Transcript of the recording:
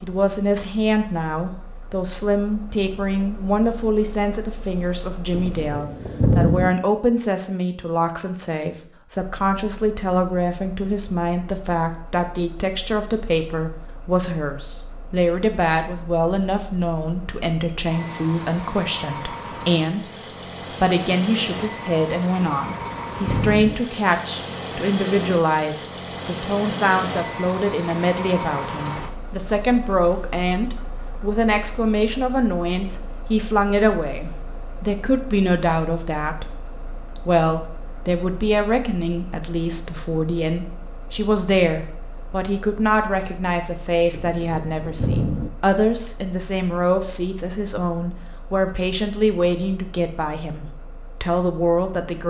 It was in his hand now, those slim, tapering, wonderfully sensitive fingers of Jimmie Dale that were an open sesame to locks and safe, subconsciously telegraphing to his mind the fact that the texture of the paper was hers. Larry the Bat was well enough known to entertain fools unquestioned, but again he shook his head and went on. He strained to catch, to individualize, the tone sounds that floated in a medley about him. The second broke, and, with an exclamation of annoyance, he flung it away. There could be no doubt of that. Well, there would be a reckoning, at least, before the end. She was there, but he could not recognize a face that he had never seen. Others, in the same row of seats as his own, were impatiently waiting to get by him. Tell the world that the